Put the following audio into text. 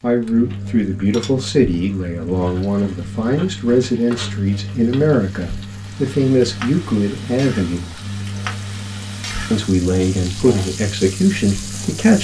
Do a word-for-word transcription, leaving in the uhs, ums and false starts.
My route through the beautiful city lay along one of the finest residence streets in America, the famous Euclid Avenue. Since we lay and put into execution to catch